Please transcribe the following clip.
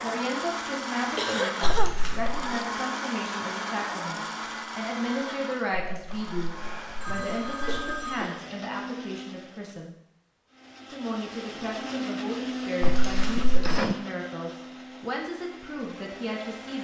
Oriental schismatic religions recognize the consummation as a sacrament, and administer the rite as we do, by the imposition of hands and the application of chrism, testimony to the presence of the Holy Spirit by means of many miracles. Whence is it proved that he has received